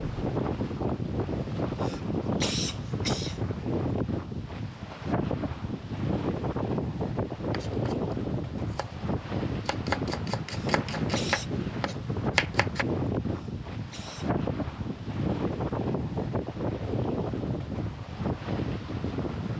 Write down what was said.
(no speech)